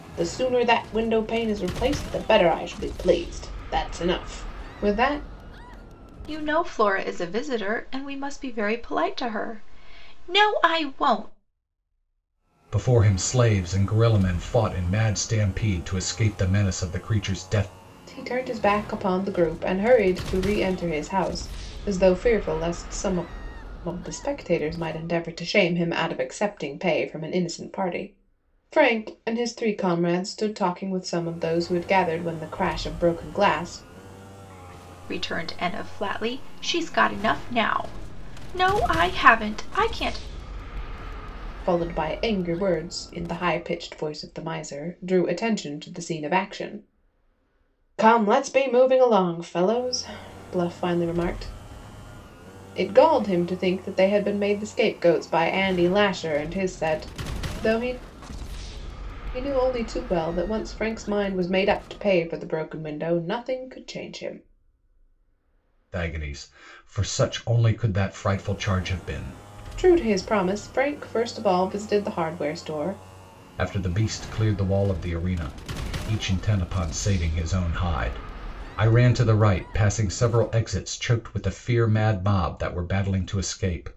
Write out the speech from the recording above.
The sooner that window pane is replaced, the better I shall be pleased. That's enough. With that... You know Flora is a visitor, and we must be very polite to her. No, I won't. Before him, slaves and gorilla men fought in mad stampede to escape the menace of the creature's death. He turned his back upon the group and hurried to re-enter his house, as though fearful lest some of the spectators might endeavor to shame him out of accepting pay from an innocent party. Frank and his 3 comrades stood talking with some of those who had gathered when the crash of broken glass, returned Enna flatly. She's got enough now. No, I haven't. I can't. Followed by angry words in the high-pitched voice of the miser, drew attention to the scene of action. Come, let's be moving along, fellows, Bluff finally remarked. It galled him to think that they had been made the scapegoats by Andy Lasher and his set, though he knew only too well that once Frank's mind was made up to pay for the broken window, nothing could change him. Agonies, for such only could that frightful charge have been. True to his promise, Frank first of all visited the hardware store. After the beast cleared the wall of the arena, each intent upon saving his own hide, I ran to the right, passing several exits choked with the fear-mad mob that were battling to escape.